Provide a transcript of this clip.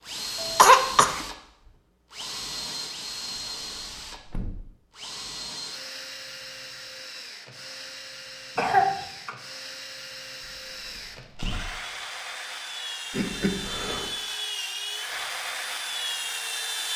(no speech)